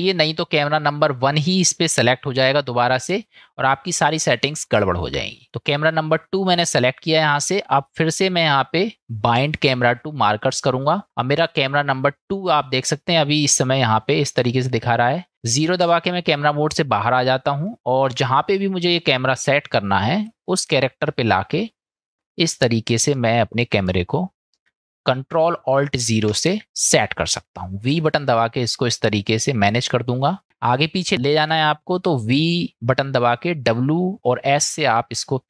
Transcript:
ये नहीं तो कैमरा नंबर 1 ही इस पे सेलेक्ट हो जाएगा दोबारा से और आपकी सारी सेटिंग्स गड़बड़ हो जाएंगी। तो कैमरा नंबर 2 मैंने सेलेक्ट किया यहाँ से। अब फिर से मैं यहाँ पे बाइंड कैमरा टू मार्कर्स करूंगा। अब मेरा कैमरा नंबर 2 आप देख सकते हैं अभी इस समय यहाँ पे इस तरीके से दिखा रहा है। 0 दबा के मैं कैमरा मोड से बाहर आ जाता हूँ और जहाँ पे भी मुझे ये कैमरा सेट करना है उस कैरेक्टर पे लाके इस तरीके से मैं अपने कैमरे को Ctrl-Alt-0 से सेट कर सकता हूँ। V बटन दबा के इसको इस तरीके से मैनेज कर दूंगा। आगे पीछे ले जाना है आपको तो V बटन दबा के W और S से आप इसको